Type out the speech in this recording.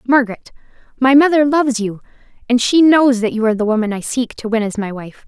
Margaret, my mother loves you, and she knows that you are the woman I seek to win as my wife.